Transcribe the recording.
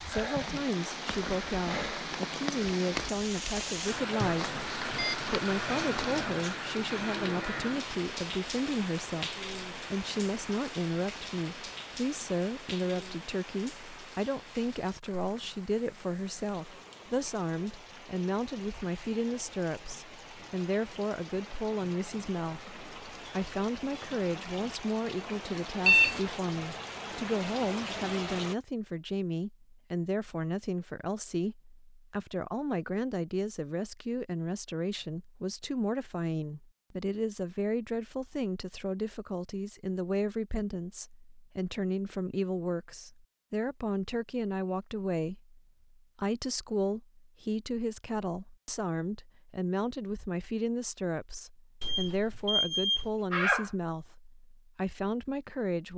Several times she broke out, accusing me of telling a pack of wicked lies, but my father told her she should have an opportunity of defending herself, and she must not interrupt me. Please, sir, interrupted Turkey, I don't think after all she did it for herself. Thus armed, and mounted with my feet in the stirrups, and therefore a good pull on Missy's mouth, I found my courage once more equal to the task before me. To go home, having done nothing for Jamie, and therefore nothing for Elsie, after all my grand ideas of rescue and restoration, was too mortifying. But it is a very dreadful thing to throw difficulties in the way of repentance, and turning from evil works. Thereupon Turkey and I walked away, I to school, he to his cattle, armed, and mounted with my feet in the stirrups, and therefore a good pull on Missy's mouth. I found my courage